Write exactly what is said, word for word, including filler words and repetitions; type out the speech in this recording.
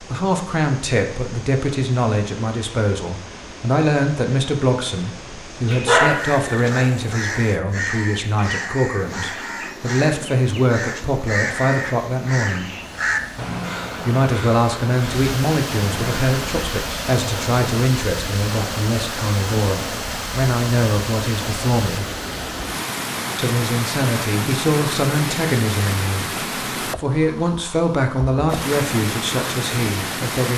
A half-crown tip put the deputy's knowledge at my disposal, and I learned that Mister Blogson, who had slept off the remains of his beer on the previous night at Corcoran's, had left for his work at Poplar at five o'clock that morning. You might as well ask a man to eat molecules with a pair of chopsticks as to try to interest me in that less carnivore when I know of what is before me. To his insanity he saw some antagonism in me, for he at once fell back on the last refuge of such as he, a doggy